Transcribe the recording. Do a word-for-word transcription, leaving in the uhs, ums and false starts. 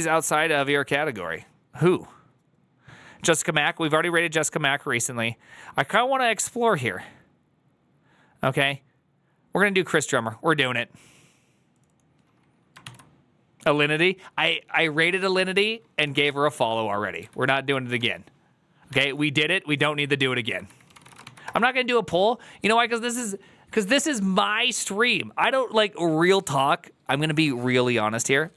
outside of your category. Who? Jessica Mack. We've already rated Jessica Mack recently. I kind of want to explore here. Okay. We're going to do Chris Drummer. We're doing it. Alinity. I, I rated Alinity and gave her a follow already. We're not doing it again. Okay. We did it. We don't need to do it again. I'm not going to do a poll. You know why? Because this is... Because this is my stream. I don't, like, real talk. I'm going to be really honest here.